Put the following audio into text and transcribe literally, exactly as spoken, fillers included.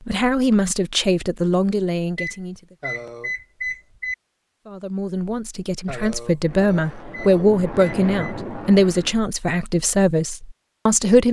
But how he must have chafed at the long delay in getting into the... Hello. Father more than once to get him Hello. transferred to Burma, where war had broken out, and there was a chance for active service. Master Hood